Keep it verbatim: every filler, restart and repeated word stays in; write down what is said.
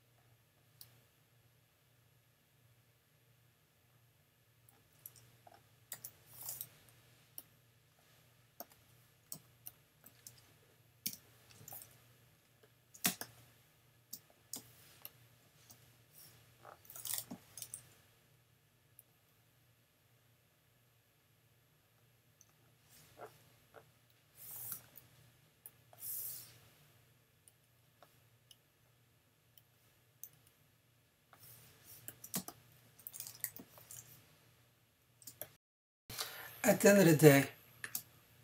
At the end of the day,